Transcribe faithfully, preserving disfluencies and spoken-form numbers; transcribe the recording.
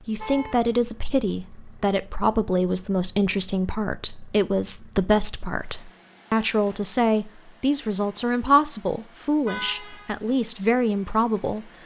You think that it is a pity, that it probably was the most interesting part. It was the best part. Natural to say, these results are impossible, foolish, at least very improbable,